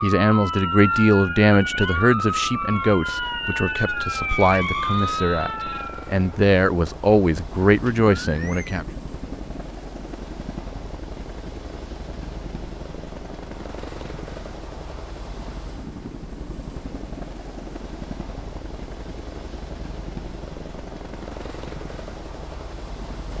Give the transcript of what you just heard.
These animals did a great deal of damage to the herds of sheep and goats, which were kept to supply the commissariat, and there was always great rejoicing when a captain.